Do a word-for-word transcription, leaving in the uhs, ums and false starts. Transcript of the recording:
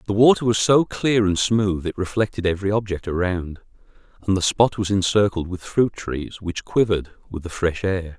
The water was so clear and smooth it reflected every object around, and the spot was encircled with fruit trees which quivered with the fresh air.